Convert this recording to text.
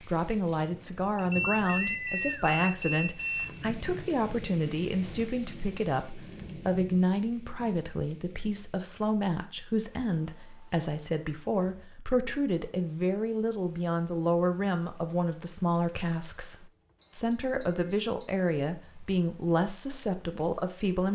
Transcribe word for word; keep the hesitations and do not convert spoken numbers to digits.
Dropping a lighted cigar on the ground, as if by accident, I took the opportunity, in stooping to pick it up, of igniting privately the piece of slow match whose end, as I said before, protruded a very little beyond the lower rim of one of the smaller casks. The centre of the visual area being less susceptible of feeble